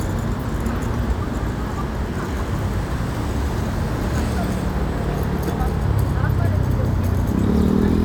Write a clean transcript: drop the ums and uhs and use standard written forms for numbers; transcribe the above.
(no speech)